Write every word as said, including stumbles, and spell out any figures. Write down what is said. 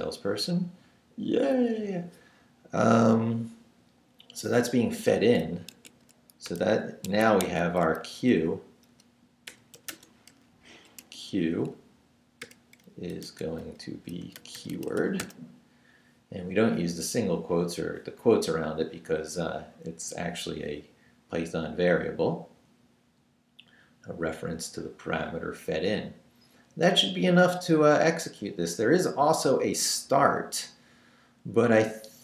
salesperson. Yay! Um, so that's being fed in. So that now we have our Q. Q is going to be keyword. And we don't use the single quotes or the quotes around it because uh, it's actually a Python variable, a reference to the parameter fed in. That should be enough to uh, execute this. There is also a start, but I